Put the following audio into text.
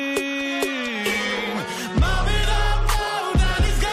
(no speech)